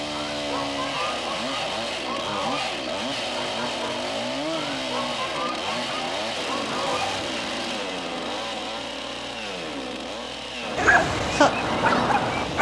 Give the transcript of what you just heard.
(no speech)